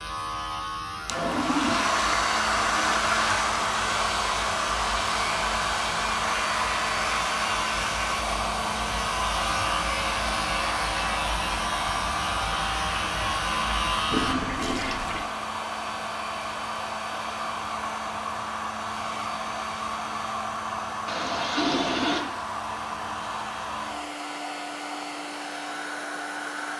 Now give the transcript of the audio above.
(no speech)